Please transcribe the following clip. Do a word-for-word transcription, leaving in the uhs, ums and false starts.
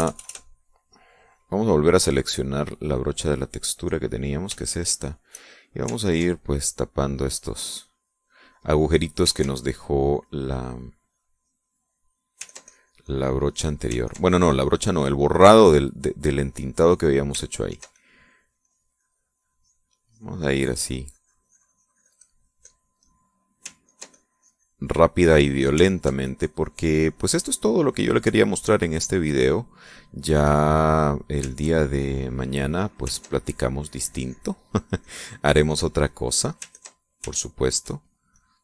vamos a volver a seleccionar la brocha de la textura que teníamos, que es esta. Y vamos a ir pues tapando estos agujeritos que nos dejó la, la brocha anterior. Bueno, no, la brocha no, el borrado del, de, del entintado que habíamos hecho ahí. Vamos a ir así, rápida y violentamente, porque pues esto es todo lo que yo le quería mostrar en este video. Ya el día de mañana pues platicamos distinto. Haremos otra cosa, por supuesto.